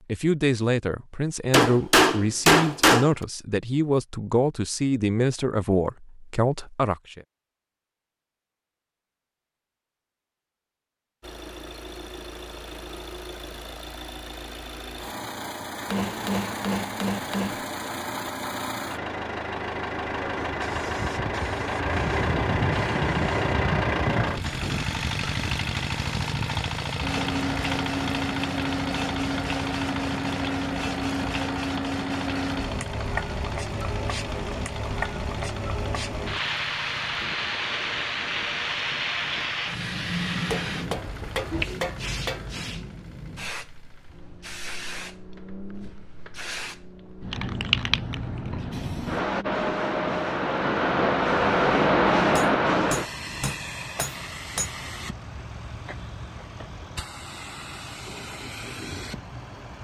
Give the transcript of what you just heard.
A few days later, Prince Andrew received notice that he was to go to see the Minister of War, Count Arakchev.